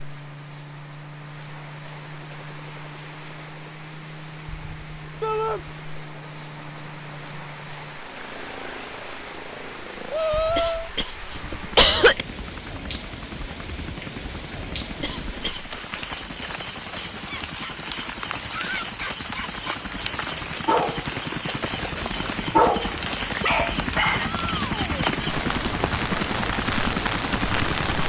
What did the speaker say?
Philip!